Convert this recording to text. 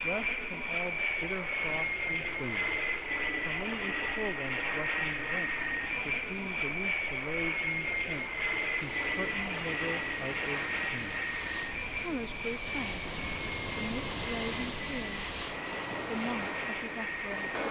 Rest from all bitter thoughts and fears, for many a poor one's blessings went, with thee beneath the raging tent, whose curtain never outward streams. Colours grow faint, the mist rises here, the night utter evaporate.